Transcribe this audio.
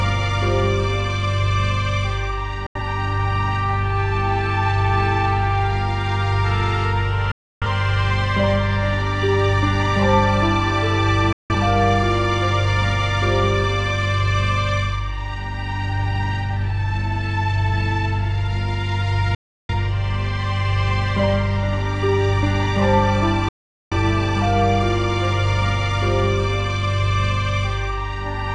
(no speech)